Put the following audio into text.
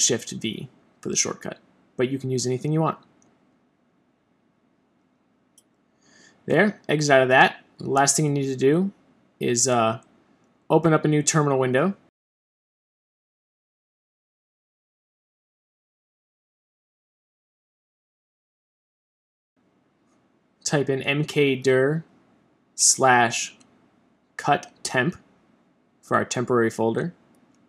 Shift-V for the shortcut, but you can use anything you want. There, exit out of that. The last thing you need to do is open up a new terminal window. Type in mkdir/cuttemp for our temporary folder.